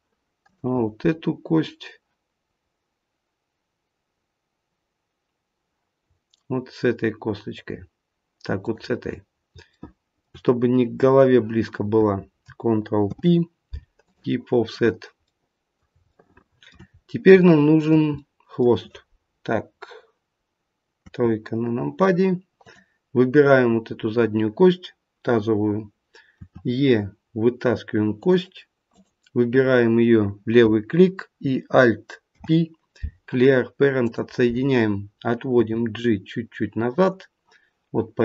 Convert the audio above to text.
А вот эту кость вот с этой косточкой. Так, вот с этой. Чтобы не к голове близко была. Ctrl-P. Keep Offset. Теперь нам нужен хвост. Так. Тройка на нампаде. Выбираем вот эту заднюю кость. Тазовую. Е. Вытаскиваем кость. Выбираем ее в левый клик. И Alt-P. Clear Parent отсоединяем. Отводим G чуть-чуть назад. Вот по